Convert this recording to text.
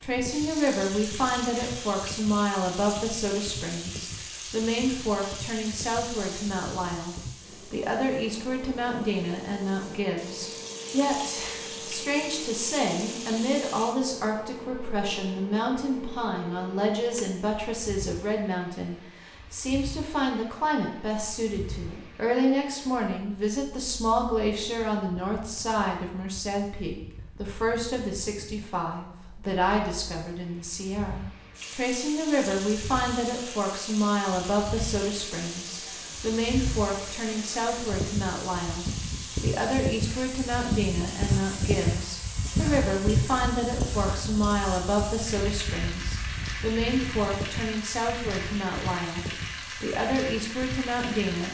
Tracing the river, we find that it forks a mile above the Soda Springs, the main fork turning southward to Mount Lyell, the other eastward to Mount Dana and Mount Gibbs. Yet, strange to say, amid all this Arctic repression, the mountain pine on ledges and buttresses of Red Mountain seems to find the climate best suited to it. Early next morning, visit the small glacier on the north side of Merced Peak, the first of the 65 that I discovered in the Sierra. Tracing the river, we find that it forks a mile above the Soda Springs, the main fork turning southward to Mount Lyell, the other eastward to Mount Dana and Mount Gibbs. The river, we find that it forks a mile above the Soda Springs, the main fork turning southward to Mount Lyell, the other eastward to Mount Dana